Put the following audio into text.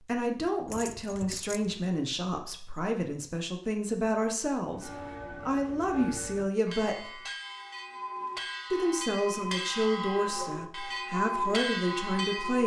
And I don't like telling strange men in shops private and special things about ourselves. I love you, Celia, but... To themselves on the chill doorstep, half-heartedly trying to play